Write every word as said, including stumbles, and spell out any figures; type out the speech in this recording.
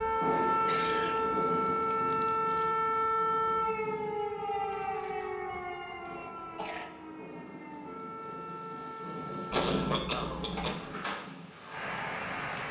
(no speech)